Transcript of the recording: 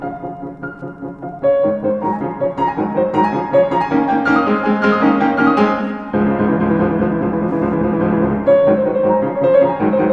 (no speech)